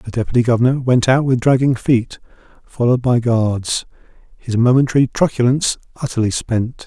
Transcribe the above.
The Deputy Governor went out with dragging feet, followed by guards, his momentary truculence utterly spent.